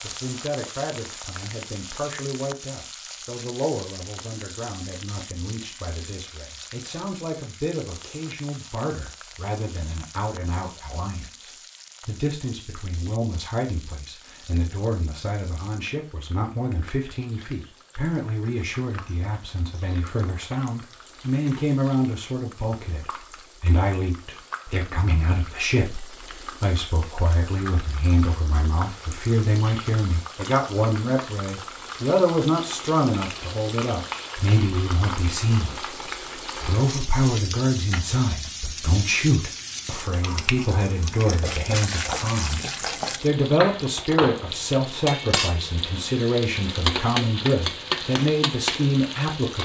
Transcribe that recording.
The synthetic fabric plant had been partially wiped out, though the lower levels underground had not been reached by the disk ray. It sounds like a bit of occasional barter rather than an out-and-out alliance. The distance between Wilma's hiding place and the door in the side of the Han ship was not more than 15 feet. Apparently reassured at the absence of any further sound, the man came around a sort of bulkhead, and I leaped. "They're coming out of the ship." I spoke quietly with my hand over my mouth for fear they might hear me. "They got one rep ray. The other was not strong enough to hold it up." "Maybe we won't be seen. But overpower the guards inside. Don't shoot." Afraid the people had endured at the hands of the Hans, there developed a spirit of self-sacrifice and consideration for the common good that made the scheme applicable